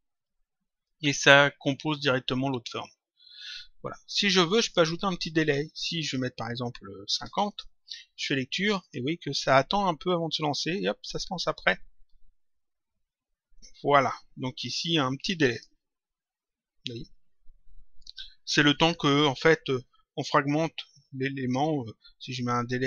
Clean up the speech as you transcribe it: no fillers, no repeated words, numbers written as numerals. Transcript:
et ça compose directement l'autre forme. Voilà. Si je veux, je peux ajouter un petit délai. Si je vais mettre par exemple 50, je fais lecture, et vous voyez que ça attend un peu avant de se lancer, et hop, ça se lance après. Voilà. Donc ici, il y a un petit délai. C'est le temps que, en fait, on fragmente l'élément. Si je mets un délai